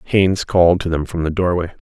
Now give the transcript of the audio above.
Haynes called to them from the doorway.